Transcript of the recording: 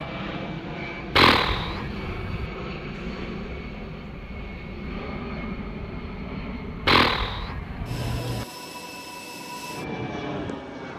(no speech)